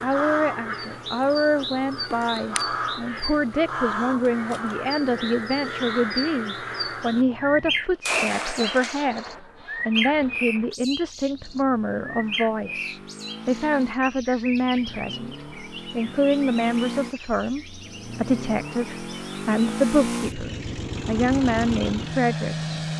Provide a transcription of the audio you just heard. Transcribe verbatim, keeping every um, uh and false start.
Hour after hour went by, and poor Dick was wondering what the end of the adventure would be, when he heard a footstep overhead, and then came the indistinct murmur of voice. They found half a dozen men present, including the members of the firm, a detective, and the bookkeeper, a young man named Frederick.